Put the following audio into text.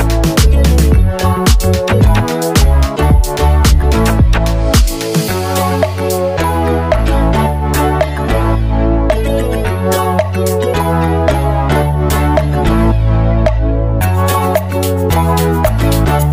(no speech)